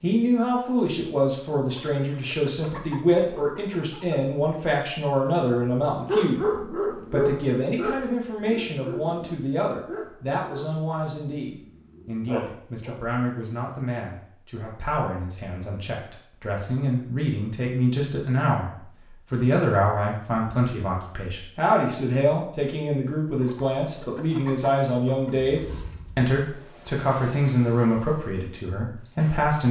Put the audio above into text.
He knew how foolish it was for the stranger to show sympathy with or interest in one faction or another in a mountain feud, but to give any kind of information of one to the other, that was unwise indeed. Indeed, Mr. Brownrigg was not the man to have power in his hands unchecked. Dressing and reading take me just an hour. For the other hour, I find plenty of occupation. Howdy, said Hale, taking in the group with his glance, but leaving his eyes on young Dave. Entered, took off her things in the room appropriated to her, and passed